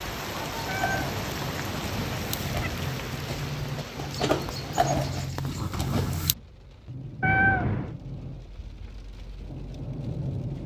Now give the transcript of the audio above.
(no speech)